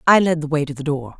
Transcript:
I led the way to the door.